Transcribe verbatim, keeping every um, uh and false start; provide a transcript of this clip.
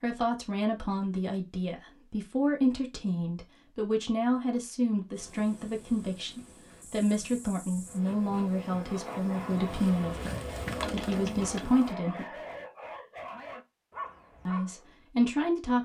Her thoughts ran upon the idea, before entertained, but which now had assumed the strength of a conviction, that Mister Thornton no longer held his former good opinion of her, that he was disappointed in her. And trying to talk